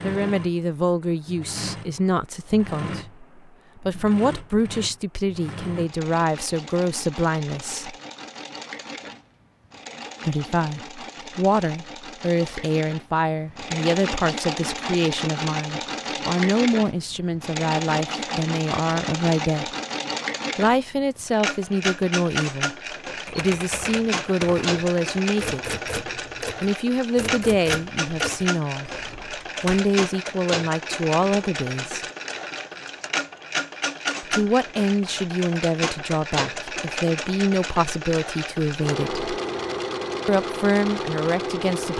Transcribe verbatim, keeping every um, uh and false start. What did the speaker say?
The remedy the vulgar use is not to think on't. But from what brutish stupidity can they derive so gross a blindness? thirty-five. Water, earth, air, and fire, and the other parts of this creation of mine, are no more instruments of thy life than they are of thy death. Life in itself is neither good nor evil. It is the scene of good or evil as you make it. And if you have lived a day, you have seen all. One day is equal and like to all other days. To what end should you endeavor to draw back, if there be no possibility to evade it? Up firm and erect against the